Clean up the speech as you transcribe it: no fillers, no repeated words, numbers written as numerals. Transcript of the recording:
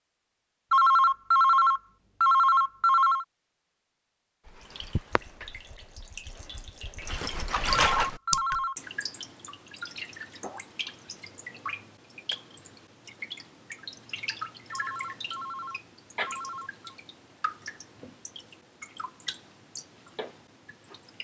(no speech)